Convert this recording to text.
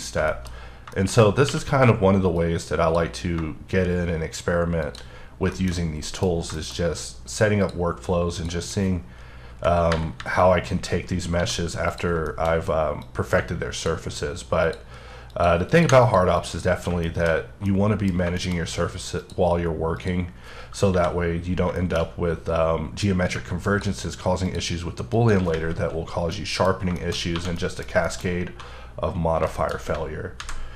step. And so this is kind of one of the ways that I like to get in and experiment with using these tools, is just setting up workflows and just seeing how I can take these meshes after I've perfected their surfaces. But the thing about HardOps is definitely that you want to be managing your surface while you're working, so that way you don't end up with geometric convergences causing issues with the Boolean later that will cause you sharpening issues and just a cascade of modifier failure.